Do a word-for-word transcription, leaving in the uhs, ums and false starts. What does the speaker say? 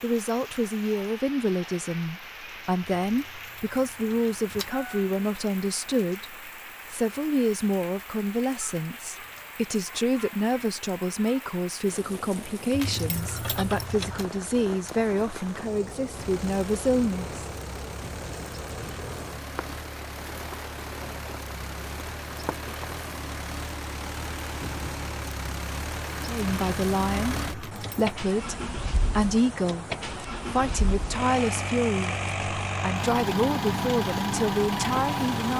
The result was a year of invalidism, and then, because the rules of recovery were not understood, several years more of convalescence. It is true that nervous troubles may cause physical complications, and that physical disease very often coexists with nervous illness. By the lion, leopard, and eagle, fighting with tireless fury, and driving all before them until the entire heathen